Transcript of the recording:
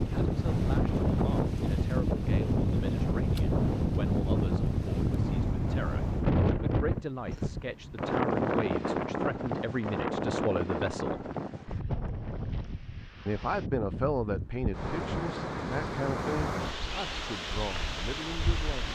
had himself lashed to the mast in a terrible gale on the Mediterranean, when all others on board were seized with terror, he with great delight sketched the towering waves which threatened every minute to swallow the vessel. If I'd been a fellow that painted pictures and that kind of thing, I could draw millions of